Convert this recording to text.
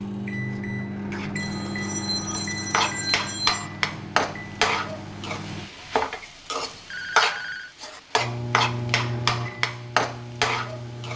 (no speech)